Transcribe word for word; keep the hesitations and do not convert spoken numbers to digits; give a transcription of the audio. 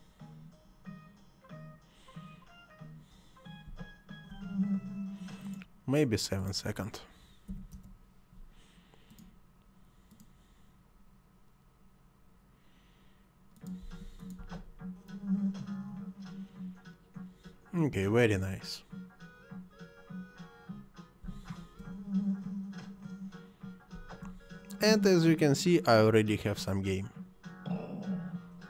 Maybe seven seconds. Okay, very nice. And as you can see, I already have some game.